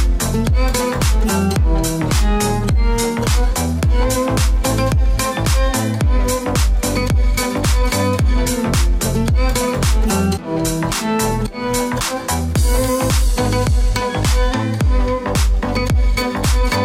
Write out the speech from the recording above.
(no speech)